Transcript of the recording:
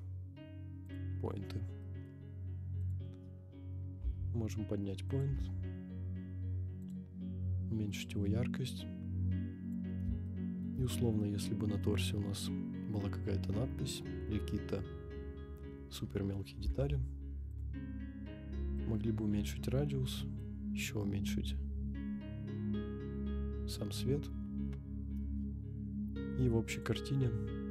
Поинты. Можем поднять point. Уменьшить его яркость. И условно, если бы на торсе у нас была какая-то надпись или какие-то супер мелкие детали, могли бы уменьшить радиус, еще уменьшить сам свет. И в общей картине